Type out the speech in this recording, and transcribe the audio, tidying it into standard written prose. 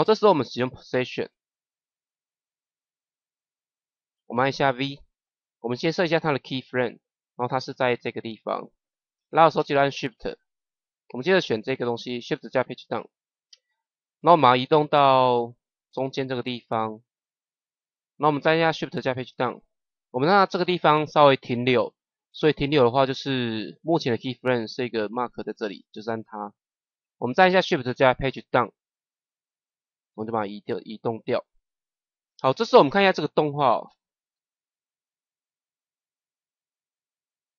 这时候我们使用 position， 我们按一下 V， 我们先设一下它的 keyframe， 然后它是在这个地方，拉的时候记得按 Shift， 我们接着选这个东西 Shift 加 Page Down， 然后我们要移动到中间这个地方，然后我们再按下 Shift 加 Page Down， 我们让它这个地方稍微停留，所以停留的话就是目前的 keyframe 是一个 mark 在这里，就是按它，我们再按下 Shift 加 Page Down。我们就把它移动掉。好，这时候我们看一下这个动画哦。